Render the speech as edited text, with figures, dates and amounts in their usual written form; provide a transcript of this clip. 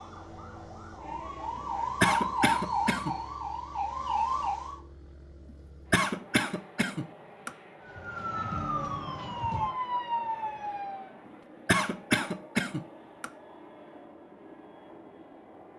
(no speech)